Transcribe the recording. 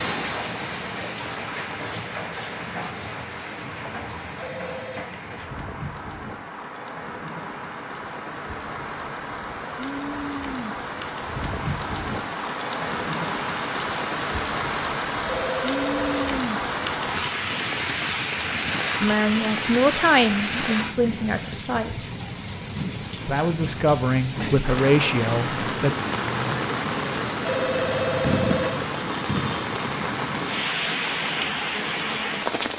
Man has no time in squinting out for sight. I was discovering with Horatio that